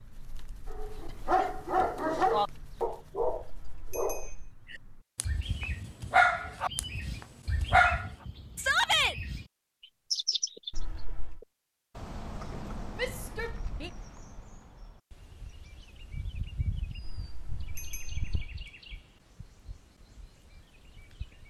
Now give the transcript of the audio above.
(no speech)